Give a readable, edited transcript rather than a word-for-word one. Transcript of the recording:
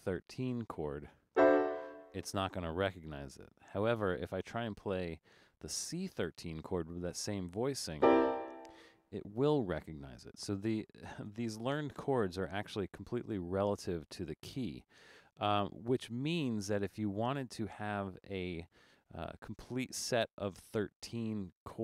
13 chord, it's not going to recognize it. However, if I try and play the C13 chord with that same voicing, it will recognize it. So these learned chords are actually completely relative to the key, which means that if you wanted to have a complete set of 13 chords,